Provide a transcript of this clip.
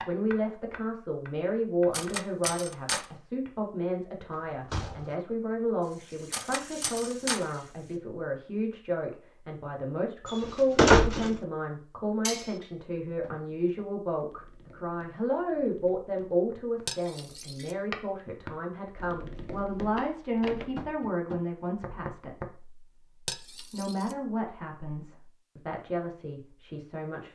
When we left the castle, Mary wore under her riding habit a suit of man's attire, and as we rode along, she would shrug her shoulders and laugh as if it were a huge joke, and by the most comical pantomime, call my attention to her unusual bulk. The cry, "Hello!" brought them all to a stand, and Mary thought her time had come. Well, the Blythes generally keep their word when they've once passed it. No matter what happens. That jealousy she's so much